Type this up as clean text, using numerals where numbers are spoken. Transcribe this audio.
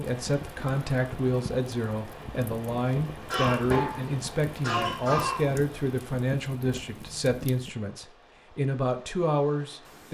and set the contact wheels at 0 and the line, battery, and inspecting line all scattered through the financial district to set the instruments. In about 2 hours,